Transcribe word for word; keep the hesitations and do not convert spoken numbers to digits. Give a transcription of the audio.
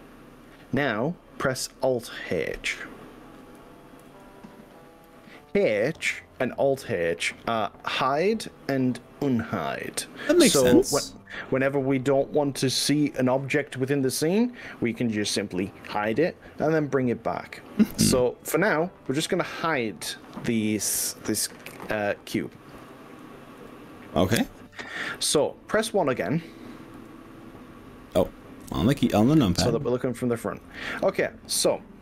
Now, press Alt-H. H and Alt-H are hide and unhide. That makes so sense. When, whenever we don't want to see an object within the scene, we can just simply hide it and then bring it back. So for now, we're just going to hide these this uh, cube. Okay. So press one again. Oh, on the key on the numpad. So that we're looking from the front. Okay, so